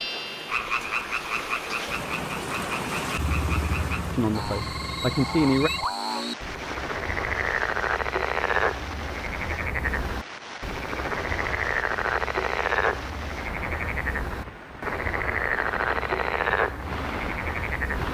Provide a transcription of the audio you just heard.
On the place. I can see any